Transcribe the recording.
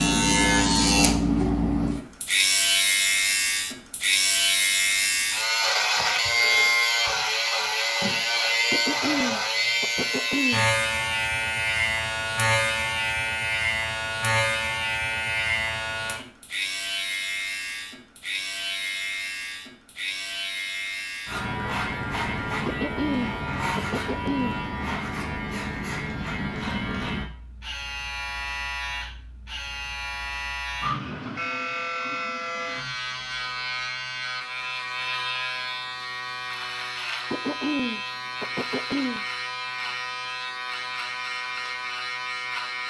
(no speech)